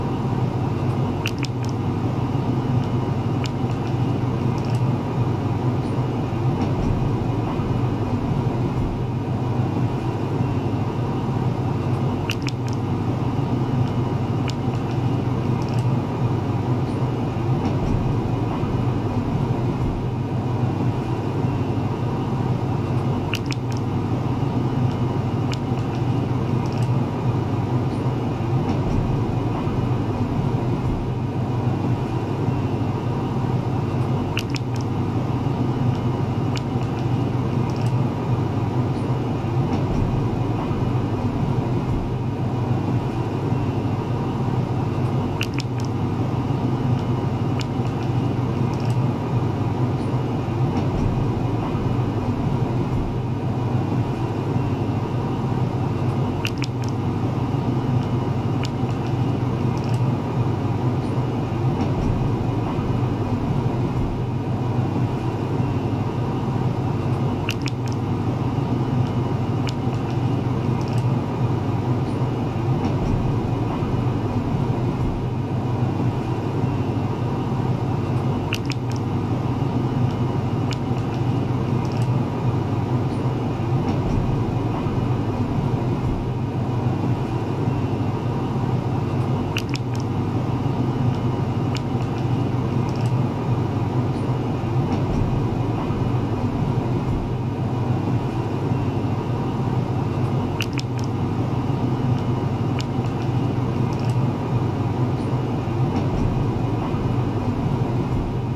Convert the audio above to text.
(no speech)